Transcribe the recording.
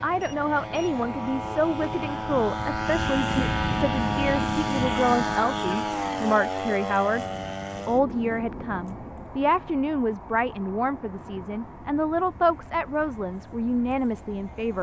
I don't know how anyone could be so wicked and cruel, especially to such a dear, sweet little girl as Elsie," remarked Carrie Howard. The Old Year had come. The afternoon was bright and warm for the season, and the little folks at Roselands were unanimously in favor